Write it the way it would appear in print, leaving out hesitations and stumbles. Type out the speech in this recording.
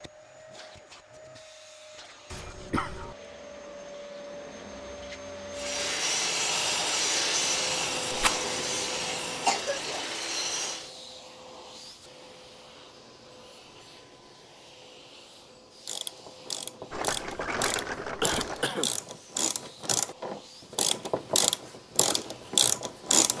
(no speech)